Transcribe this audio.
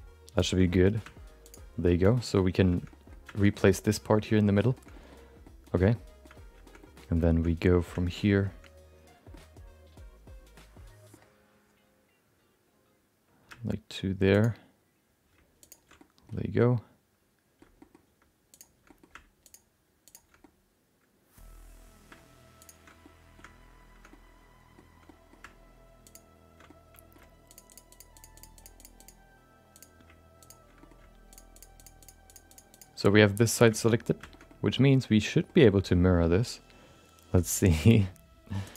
That should be good. There you go. So we can replace this part here in the middle. Okay. And then we go from here. Like to there. There you go. So we have this side selected, which means we should be able to mirror this. Let's see.